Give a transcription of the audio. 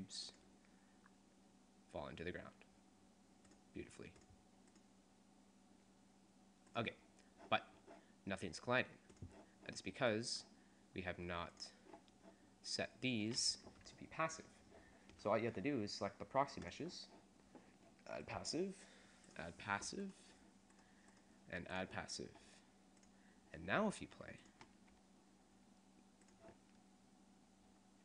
fall into the ground beautifully. Okay, but nothing's colliding. That's because we have not set these to be passive. So all you have to do is select the proxy meshes, add passive, and add passive. And now if you play,